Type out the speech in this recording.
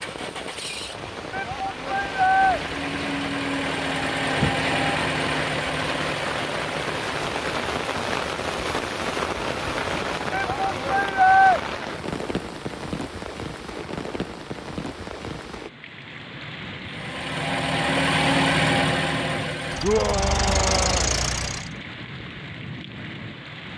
(no speech)